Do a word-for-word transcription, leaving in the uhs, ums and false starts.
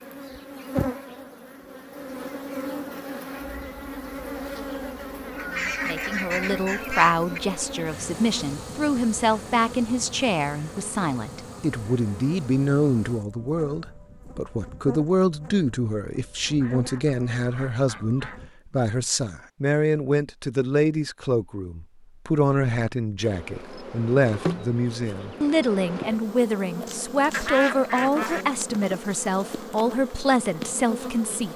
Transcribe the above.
Making her a little proud gesture of submission, threw himself back in his chair and was silent. It would indeed be known to all the world, but what could the world do to her if she once again had her husband by her side? Marian went to the ladies' cloakroom, put on her hat and jacket, and left the museum. Littling and withering, swept over all her estimate of herself, all her pleasant self-conceit.